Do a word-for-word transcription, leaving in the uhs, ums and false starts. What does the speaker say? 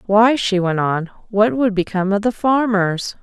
Why, she went on, what would become of the farmers?